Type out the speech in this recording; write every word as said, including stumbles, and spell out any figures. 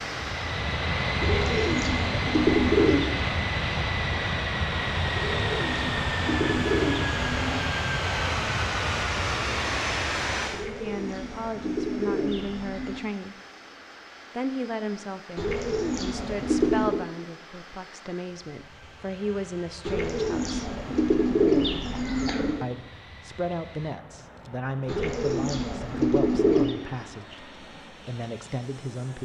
began their apologies for not meeting her at the train. Then he let himself in, and stood spellbound with perplexed amazement, for he was in a strange house. I'd spread out the nets, that I may take the linings of the ropes along the passage, and then extended his own